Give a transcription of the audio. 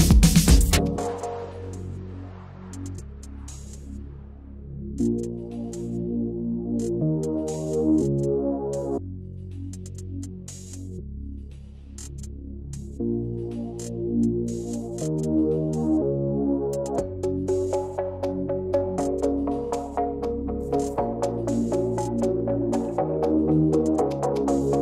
(no speech)